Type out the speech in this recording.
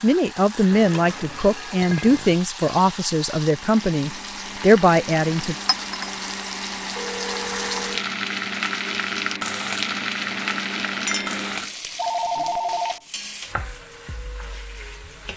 Many of the men like to cook and do things for officers of their company, thereby adding to